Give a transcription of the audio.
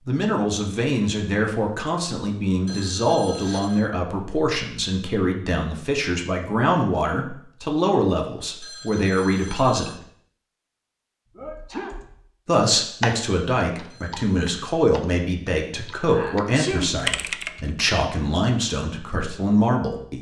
The minerals of veins are therefore constantly being dissolved along their upper portions and carried down the fissures by groundwater to lower levels, where they are redeposited. Thus, next to a dike, bituminous coal may be baked to coke or anthracite, and chalk and limestone to crystalline marble.